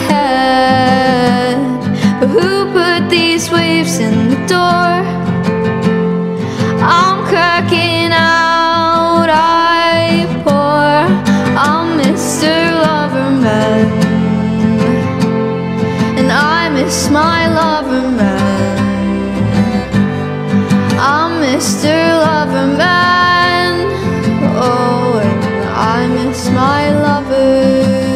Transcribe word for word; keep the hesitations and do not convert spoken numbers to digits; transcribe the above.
head. But who put these waves in the door? I'm cracking out, I pour. I'm Mister Loverman, and I miss my Loverman. I'm Mister Loverman, oh, and I miss my lover.